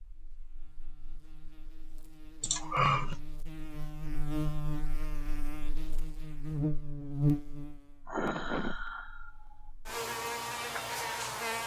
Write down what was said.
(no speech)